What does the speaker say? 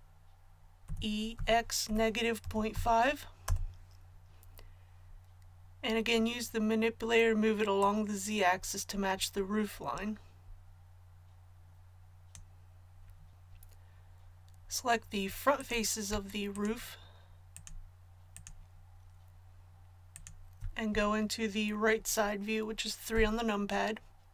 EX negative 0.5. And again, use the manipulator to move it along the z-axis to match the roof line. Select the front faces of the roof and go into the right side view, which is 3 on the numpad.